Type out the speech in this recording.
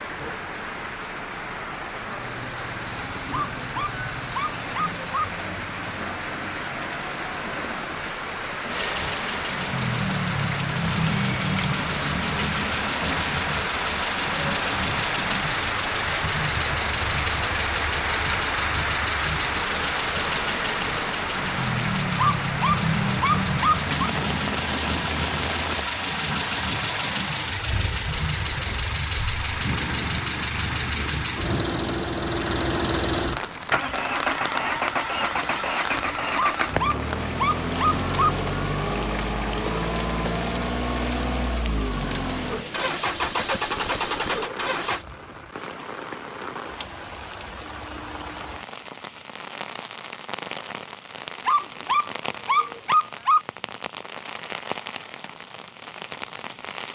(no speech)